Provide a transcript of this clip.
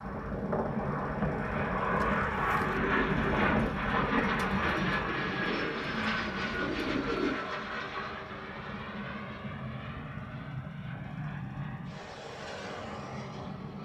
(no speech)